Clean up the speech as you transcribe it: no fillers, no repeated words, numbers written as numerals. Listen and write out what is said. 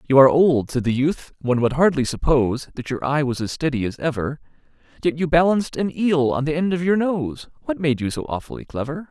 "You are old," said the youth. "One would hardly suppose that your eye was as steady as ever. Yet you balanced an eel on the end of your nose. What made you so awfully clever?"